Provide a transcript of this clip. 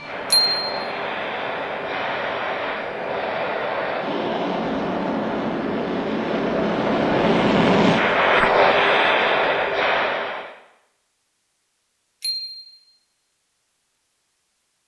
(no speech)